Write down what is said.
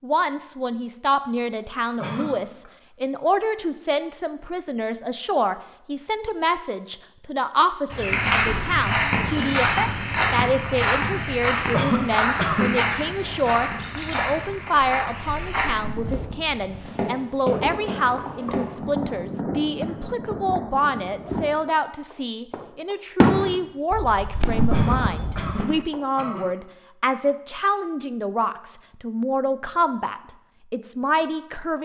Once, when he stopped near the town of Lewes, in order to send some prisoners ashore, he sent a message to the officers of the town to the effect that if they interfered with his men when they came ashore, he would open fire upon the town with his cannon and blow every house into splinters. The implacable Bonnet sailed out to sea in a truly warlike frame of mind, sweeping onward as if challenging the rocks to mortal combat, its mighty curving